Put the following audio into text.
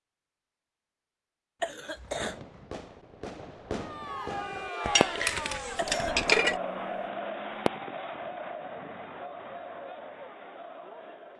(no speech)